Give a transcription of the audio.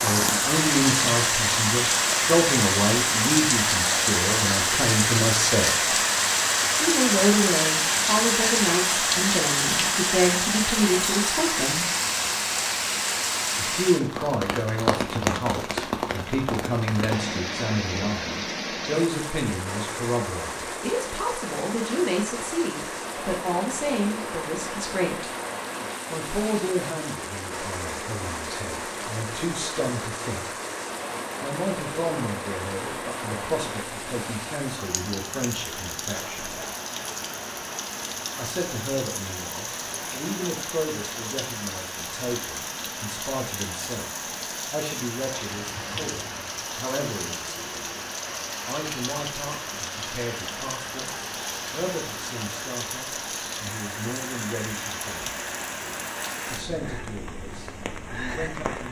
only inside passenger, jolting away, needing some store when I came to myself. We rode away, followed by the knights and gentlemen, who begged to be permitted to escort them. The hue and cry going off to the hulks, and people coming thence to examine the island, Joe's opinion was corroborated. It is possible that you may succeed, but all the same, the risk is great. My poor dear hand, he replied, holding his head. I am too stunned to think. I might have gone, my dear lady, but for the prospect of taking counsel with your friendship and affection. I said to her that meanwhile, that even if Probus were recognised and taken, in spite of himself, I should be wretched as a poor, however it is. I, for my part, was prepared to passport. Herbert had seen starter, and he was more than ready to go. The centre to all this, and he went up to